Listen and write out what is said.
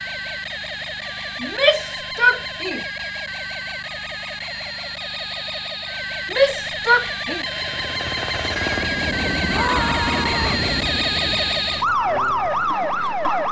Mr. Pink. Mr. Pink.